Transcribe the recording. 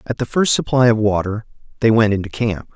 At the first supply of water, they went into camp.